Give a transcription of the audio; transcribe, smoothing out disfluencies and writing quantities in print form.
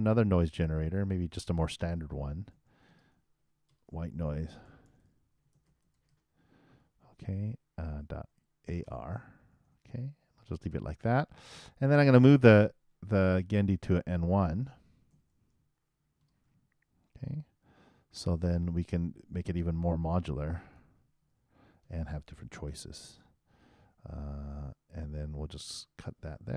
Another noise generator, maybe just a more standard one. White noise. Okay, .ar. Okay, I'll just leave it like that. And then I'm going to move the Gendi to an N1. Okay, so then we can make it even more modular and have different choices. And then we'll just cut that there.